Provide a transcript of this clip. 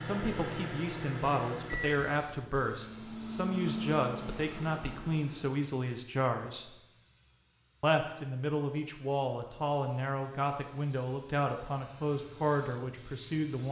Some people keep yeast in bottles, but they are apt to burst. Some use jugs, but they cannot be cleaned so easily as jars. Left, in the middle of each wall, a tall and narrow Gothic window looked out upon a closed corridor which pursued the